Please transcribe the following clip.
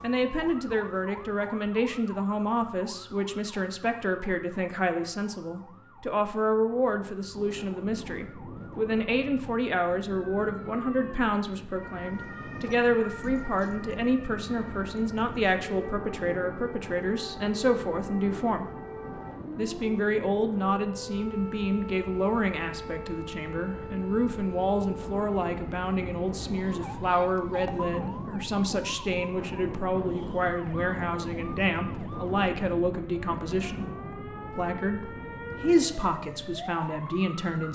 and they appended to their verdict a recommendation to the Home Office, which Mr. Inspector appeared to think highly sensible, to offer a reward for the solution of the mystery. Within 8 and 40 hours, a reward of £100 was proclaimed, together with a free pardon to any person or persons not the actual perpetrator or perpetrators, and so forth in due form. This being very old, knotted, seamed, and beamed, gave a lowering aspect to the chamber, and roof and walls and floor alike abounding in old smears of flour, red lead, or some such stain which it had probably acquired in warehousing and damp, alike had a look of decomposition. Placard: "His pockets was found empty and turned